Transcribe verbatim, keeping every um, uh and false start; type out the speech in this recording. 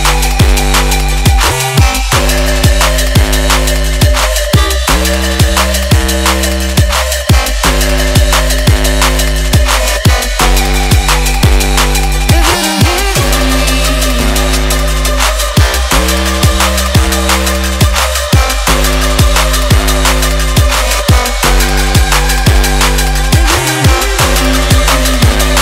(no speech)